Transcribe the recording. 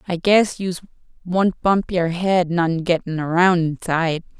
I guess you won't bump your head none getting around inside.